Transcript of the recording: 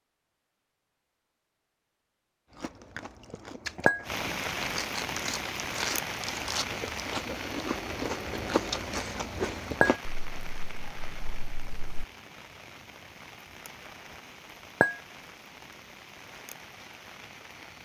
(no speech)